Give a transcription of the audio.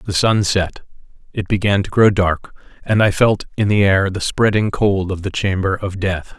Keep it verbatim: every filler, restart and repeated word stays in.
The sun set. It began to grow dark, and I felt in the air the spreading cold of the chamber of death.